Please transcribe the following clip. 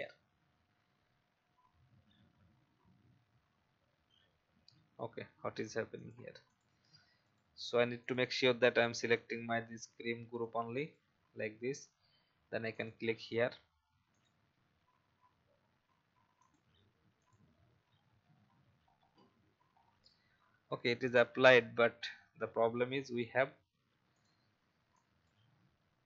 Okay, what is happening here? So I need to make sure that I am selecting this cream group only, like this. Then I can click here. Okay, it is applied, but the problem is we have